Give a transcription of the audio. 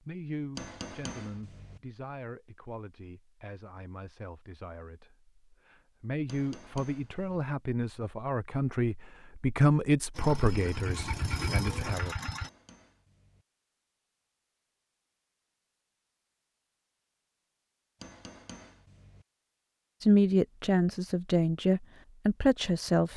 May you, gentlemen, desire equality as I myself desire it. May you, for the eternal happiness of our country, become its propagators and its heralds. Immediate chances of danger, and pledge herself